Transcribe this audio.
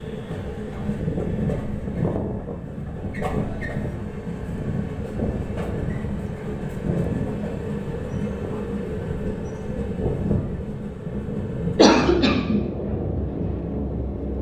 (no speech)